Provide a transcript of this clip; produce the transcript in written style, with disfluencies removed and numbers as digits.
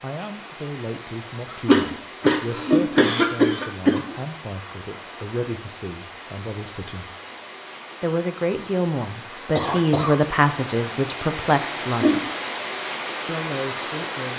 I am very lately from October. We have 13 sails alive and 5 frigates are ready for sea and others fitting. There was a great deal more, but these were the passages which perplexed London. John Mary's